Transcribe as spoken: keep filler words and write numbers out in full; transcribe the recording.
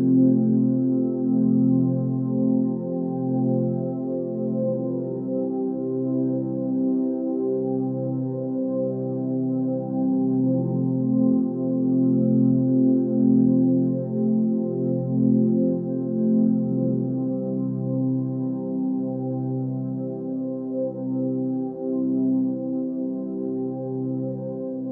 (no speech)